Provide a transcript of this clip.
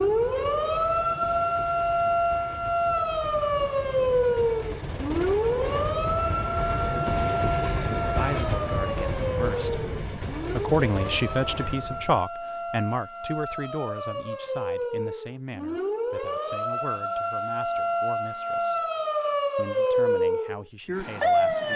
His eyes above guard against the worst. Accordingly, she fetched a piece of chalk, and marked 2 or 3 doors on each side in the same manner, without saying a word to her master or mistress, in determining how he should pay the last